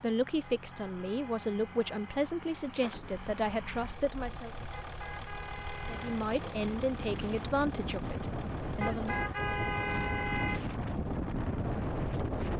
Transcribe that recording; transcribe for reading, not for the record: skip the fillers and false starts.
The look he fixed on me was a look which unpleasantly suggested that I had trusted myself, that he might end in taking advantage of it.